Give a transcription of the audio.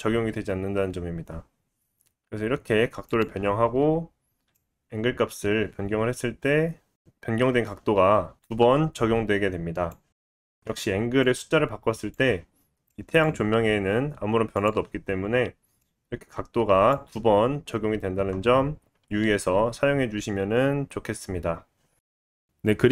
적용이 되지 않는다는 점입니다. 그래서 이렇게 각도를 변형하고 앵글 값을 변경을 했을 때 변경된 각도가 2번 적용되게 됩니다. 역시 앵글의 숫자를 바꿨을 때 이 태양 조명에는 아무런 변화도 없기 때문에 이렇게 각도가 2번 적용이 된다는 점 유의해서 사용해 주시면 좋겠습니다. 네,